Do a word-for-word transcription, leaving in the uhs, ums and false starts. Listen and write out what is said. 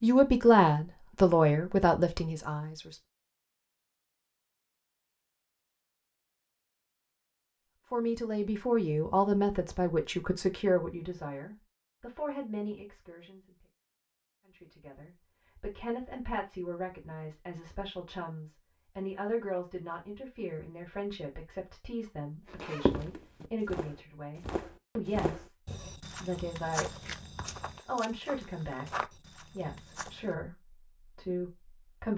"You would be glad," the lawyer, without lifting his eyes, responded, "for me to lay before you all the methods by which you could secure what you desire?" The four had many excursions and picnics in the country together, but Kenneth and Patsy were recognized as especial chums, and the other girls did not interfere in their friendship except to tease them, occasionally, in a good-natured way. "Oh, yes. That is, I... Oh, I'm sure to come back. Yes, sure to come back."